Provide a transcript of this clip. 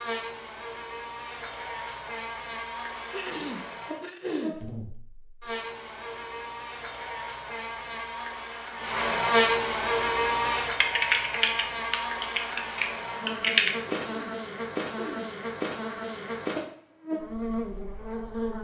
(no speech)